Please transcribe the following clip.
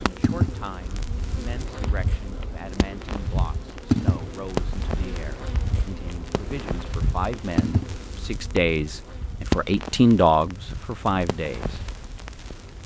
short time, an immense erection of adamantine blocks of snow rose into the air, containing provisions for 5 men for 6 days, and for 18 dogs for 5 days.